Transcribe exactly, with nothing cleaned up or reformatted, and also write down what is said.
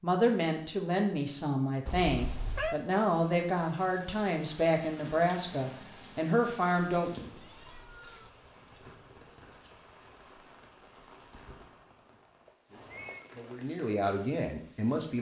Mother meant to lend me some, I think, but now they've got hard times back in Nebraska, and her farm don't But we're nearly out again. It must be